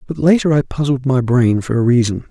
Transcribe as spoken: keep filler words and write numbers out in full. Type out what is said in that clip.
but later I puzzled my brain for a reason.